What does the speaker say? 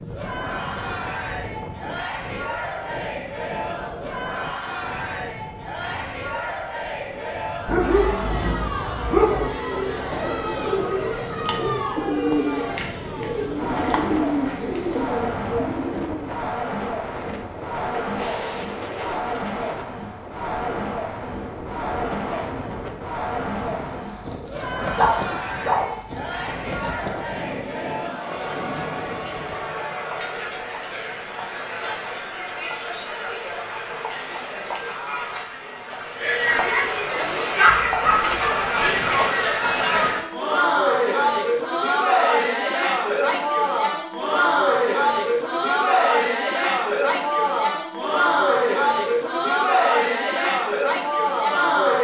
(no speech)